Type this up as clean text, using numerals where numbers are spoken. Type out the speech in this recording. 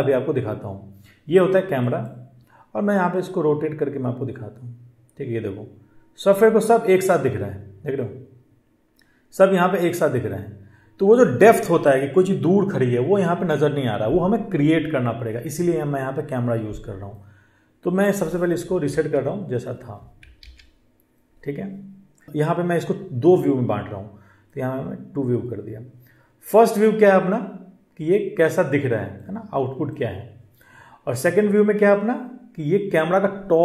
अभी आपको दिखाता हूँ। ये होता है कैमरा और मैं यहाँ पे इसको रोटेट करके मैं आपको दिखाता हूँ। ठीक है, ये देखो सॉफ्टवेयर को सब एक साथ दिख रहा है, देख रहे हो, सब यहाँ पे एक साथ दिख रहा है। तो वो जो डेप्थ होता है कि कोई चीज़ दूर खड़ी है वो यहाँ पे नज़र नहीं आ रहा, वो हमें क्रिएट करना पड़ेगा, इसीलिए मैं यहाँ पे कैमरा यूज़ कर रहा हूँ। तो मैं सबसे पहले इसको रिसेट कर रहा हूँ जैसा था। ठीक है, यहाँ पे मैं इसको 2 व्यू में बांट रहा हूँ, तो यहाँ मैं 2 व्यू कर दिया। फर्स्ट व्यू क्या है अपना कि ये कैसा दिख रहा है ना, आउटपुट क्या है, और सेकेंड व्यू में क्या है अपना कि ये कैमरा का टॉप